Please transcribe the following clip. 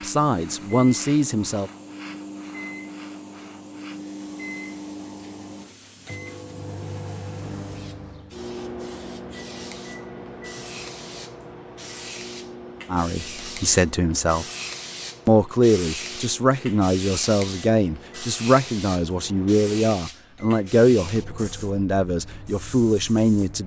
Besides, one sees himself marry, he said to himself more clearly. Just recognize yourselves again. Just recognize what you really are, and let go your hypocritical endeavors, your foolish mania to